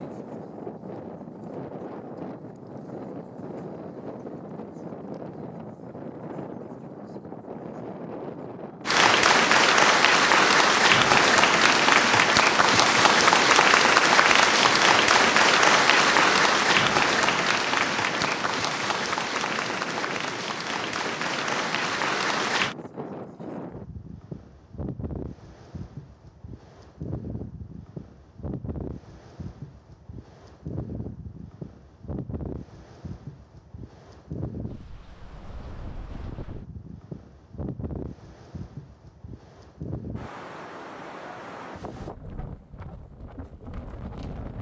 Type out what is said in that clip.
(no speech)